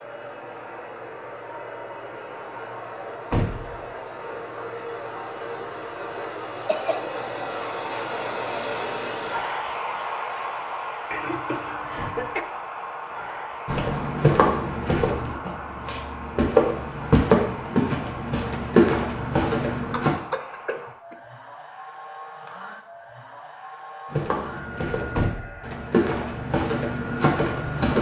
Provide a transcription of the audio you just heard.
(no speech)